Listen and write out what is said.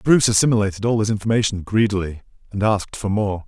Bruce assimilated all this information greedily and asked for more.